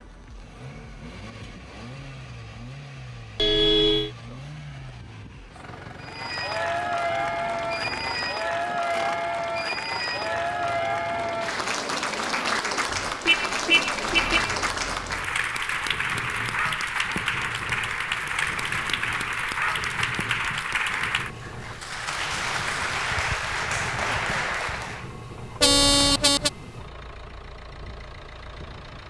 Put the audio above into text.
(no speech)